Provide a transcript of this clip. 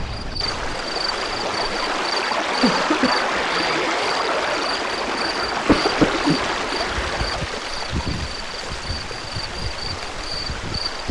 (no speech)